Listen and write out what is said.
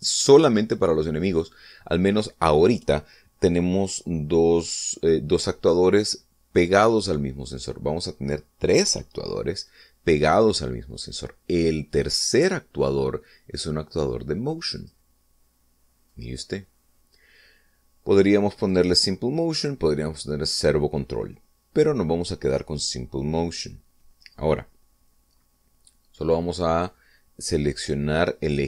solamente para los enemigos. Al menos ahorita tenemos dos actuadores pegados al mismo sensor. Vamos a tener 3 actuadores pegados al mismo sensor. El tercer actuador es un actuador de motion. Mire usted. Podríamos ponerle simple motion, podríamos ponerle servo control, pero nos vamos a quedar con simple motion. Ahora, solo vamos a seleccionar el